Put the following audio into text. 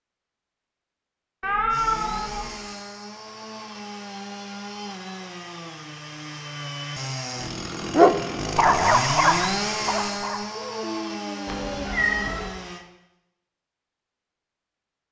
(no speech)